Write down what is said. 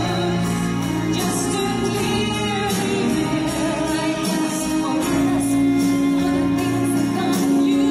(no speech)